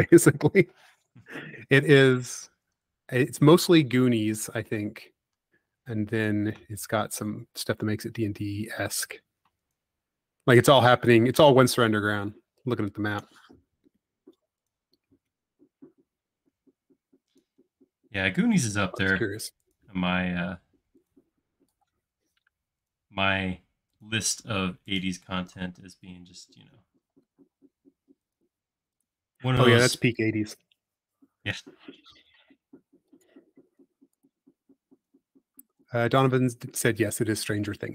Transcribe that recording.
basically. It's mostly Goonies, I think. And then it's got some stuff that makes it D&D-esque. Like it's all happening. It's all Windsor Underground, looking at the map. Yeah, Goonies is up there. My my list of 80s content as being just, you know, one of those. Yeah, that's peak 80s. Yeah. Donovan said yes, it is Stranger Things.